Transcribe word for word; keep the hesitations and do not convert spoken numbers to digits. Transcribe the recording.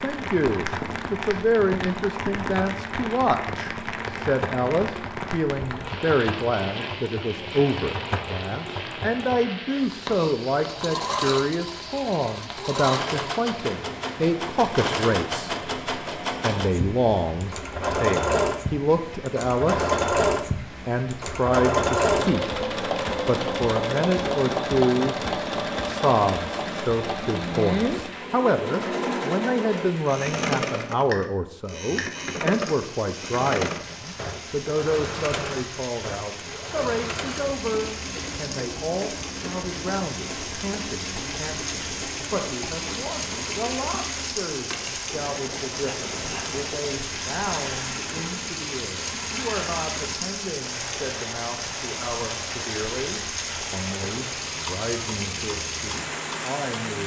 "Thank you. It's a very interesting dance to watch," said Alice, feeling very glad that it was over at last. "And I do so like that curious song about the fighting, a caucus race, and a long tail." He looked at Alice and tried to speak, but for a minute or two sobs choked his voice. However, when they had been running half an hour or so, and were quite dry again, the Dodo suddenly called out, "The race is over!" And they all crowded round it, chanting and dancing. "But who has won?" "The lobsters!" shouted the Gryphon, with a bound into the air. "You are not attending," said the Mouse to Alice severely. Humbly rising to its feet, "I knew